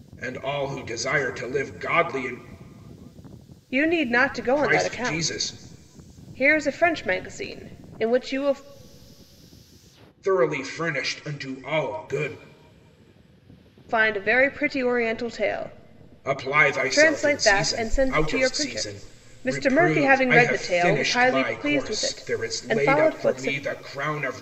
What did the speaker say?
and all who desire to live godly in You need not to go on that account. Jesus. Here is a French magazine, in which you will thoroughly furnished unto all good. Find a very pretty oriental tale. Apply thyself Translate that season, and send it to your printer. Season. Mr. Murphy, having read the tale, was highly pleased with it, and followed Foote's.